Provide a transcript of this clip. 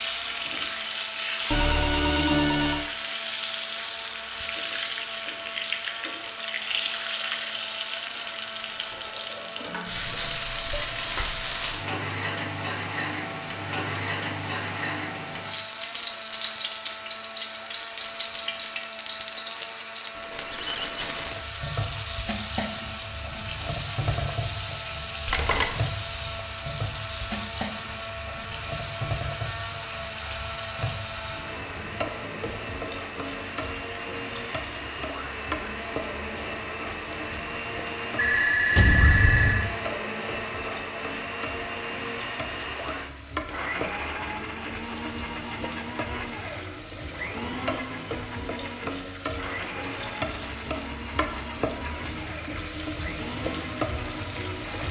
(no speech)